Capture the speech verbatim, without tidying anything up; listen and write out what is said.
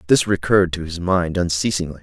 This recurred to his mind unceasingly.